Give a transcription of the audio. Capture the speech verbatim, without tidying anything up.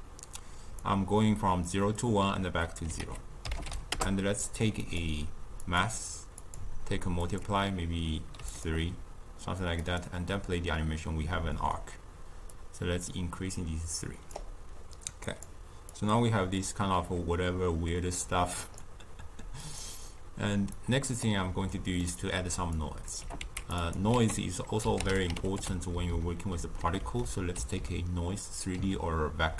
I'm going from zero to one and back to zero. And let's take a mass, take a multiply, maybe three, something like that, and then play the animation. We have an arc. So let's increase in these three. Okay. So now we have this kind of whatever weird stuff. And next thing I'm going to do is to add some noise. Uh, noise is also very important when you're working with the particle. So let's take a noise three D or vec